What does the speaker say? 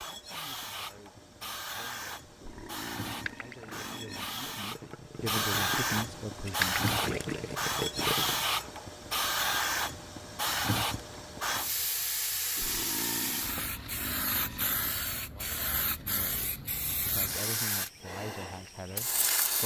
everything that flies or has header.